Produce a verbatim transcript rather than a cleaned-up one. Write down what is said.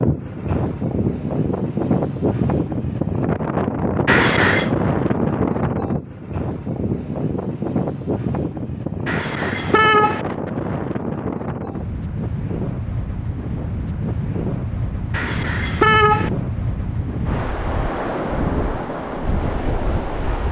(no speech)